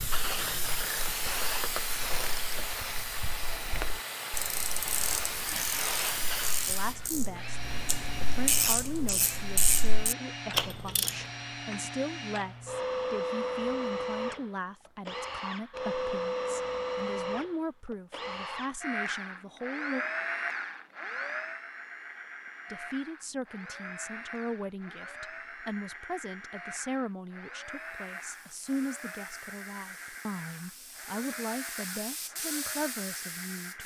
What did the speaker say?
Last and best, the prince hardly noticed the absurd equipage, and still less did he feel inclined to laugh at its comic appearance. And as one more proof of the fascination of the whole defeated Serpentine sent her a wedding gift, and was present at the ceremony which took place as soon as the guests could arrive. I would like the best and cleverest of you to